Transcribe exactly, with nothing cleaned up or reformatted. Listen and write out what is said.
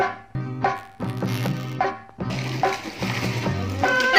(no speech)